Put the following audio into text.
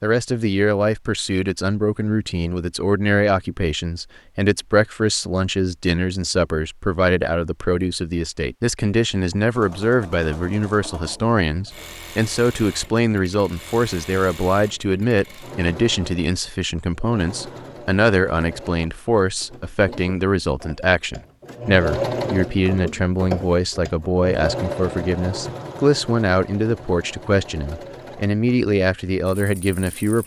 The rest of the year, life pursued its unbroken routine with its ordinary occupations, and its breakfasts, lunches, dinners, and suppers provided out of the produce of the estate. This condition is never observed by the universal historians, and so to explain the resultant forces they are obliged to admit, in addition to the insufficient components, another unexplained force affecting the resultant action. Never, he repeated in a trembling voice like a boy asking for forgiveness. Glyce went out into the porch to question him, and immediately after the elder had given a few